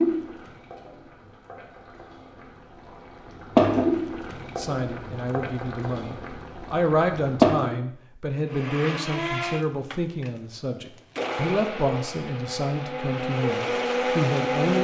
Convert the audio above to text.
Sign it, and I will give you the money. I arrived on time, but had been doing some considerable thinking on the subject. He left Boston and decided to come to New York. He had only